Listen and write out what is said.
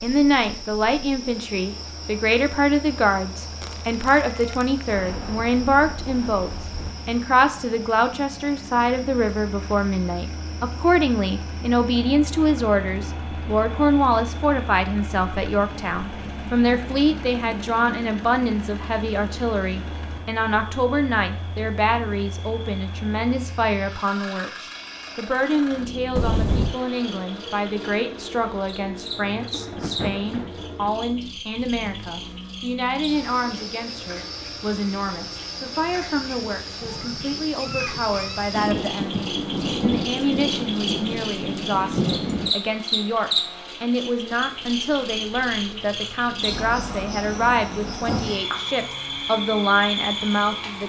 In the night, the light infantry, the greater part of the guards, and part of the 23rd were embarked in boats and crossed to the Gloucester side of the river before midnight. Accordingly, in obedience to his orders, Lord Cornwallis fortified himself at Yorktown. From their fleet they had drawn an abundance of heavy artillery, and on October 9th their batteries opened a tremendous fire upon the works. The burden entailed on the people in England by the great struggle against France, Spain, Holland, and America, united in arms against her, was enormous. The fire from the works was completely overpowered by that of the enemy, and the ammunition was nearly exhausted against New York, and it was not until they learned that the Count de Grasse had arrived with 28 ships of the line at the mouth of the